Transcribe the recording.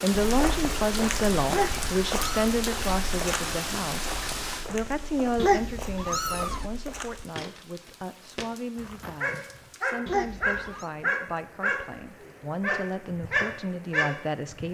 In the large and pleasant salon, which extended across the width of the house, the Ratignolles entertained their friends once a fortnight with a soirée musicale, sometimes diversified by card playing. One to let an opportunity like that escape